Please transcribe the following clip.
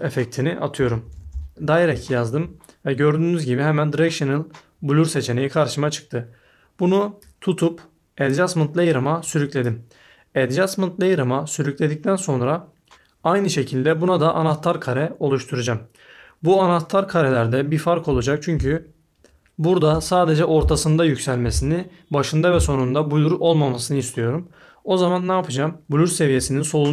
efektini atıyorum. Direct yazdım ve gördüğünüz gibi hemen Directional Blur seçeneği karşıma çıktı. Bunu tutup Adjustment Layer'ıma sürükledim. Adjustment Layer'ıma sürükledikten sonra aynı şekilde buna da anahtar kare oluşturacağım. Bu anahtar karelerde bir fark olacak çünkü burada sadece ortasında yükselmesini, başında ve sonunda blur olmamasını istiyorum. O zaman ne yapacağım? Blur seviyesinin solunu